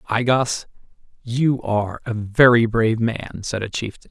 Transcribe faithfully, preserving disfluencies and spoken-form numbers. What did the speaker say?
"Aigos, you are a very brave man," said a chieftain.